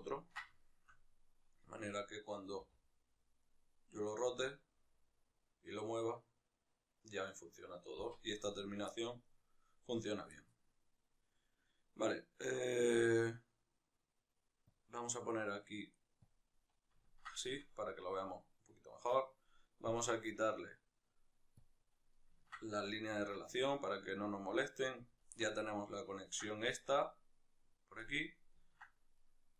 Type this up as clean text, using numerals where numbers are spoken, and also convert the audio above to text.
De manera que cuando yo lo rote y lo mueva, ya me funciona todo y esta terminación funciona bien. Vale, vamos a poner aquí así para que lo veamos un poquito mejor. Vamos a quitarle las líneas de relación para que no nos molesten. Ya tenemos la conexión esta por aquí.